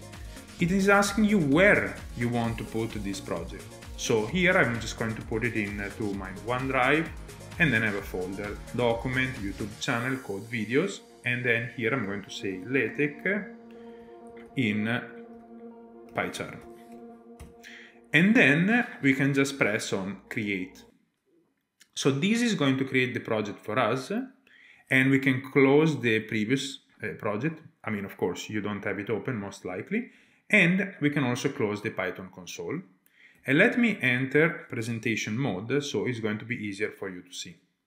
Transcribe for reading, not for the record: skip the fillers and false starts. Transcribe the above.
It is asking you where you want to put this project. So here I'm just going to put it into my OneDrive, and then I have a folder, document, YouTube channel, code videos, and then here I'm going to say LaTeX in PyCharm. And then we can just press on create. So this is going to create the project for us, and we can close the previous project. I mean, of course, you don't have it open most likely, and we can also close the Python console. And let me enter presentation mode, so it's going to be easier for you to see.